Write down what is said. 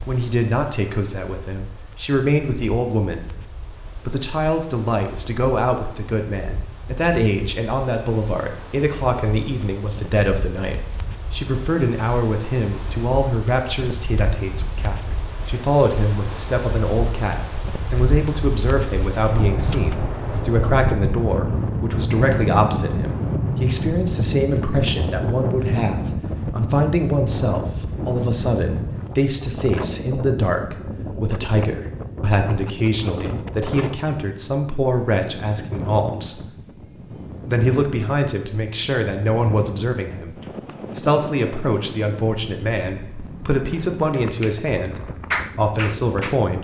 When he did not take Cosette with him, she remained with the old woman. But the child's delight was to go out with the good man. At that age, and on that boulevard, 8 o'clock in the evening was the dead of the night. She preferred an hour with him to all her rapturous tete-a-tetes with Catherine. She followed him with the step of an old cat, and was able to observe him without being seen, through a crack in the door, which was directly opposite him. He experienced the same impression that one would have on finding oneself, all of a sudden, face to face in the dark with a tiger. It happened occasionally that he encountered some poor wretch asking alms. Then he looked behind him to make sure that no one was observing him, stealthily approached the unfortunate man, put a piece of money into his hand, often a silver coin,